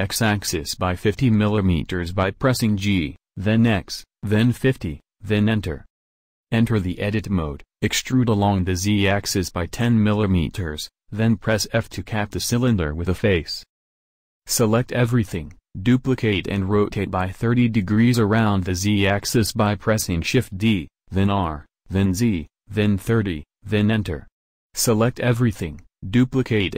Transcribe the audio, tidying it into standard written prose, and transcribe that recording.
x-axis by 50 mm by pressing G, then X, then 50, then Enter. Enter the edit mode, extrude along the z-axis by 10 mm, then press F to cap the cylinder with a face. Select everything, duplicate and rotate by 30 degrees around the z-axis by pressing Shift D, then R, then Z, then 30, then Enter. Select everything, duplicate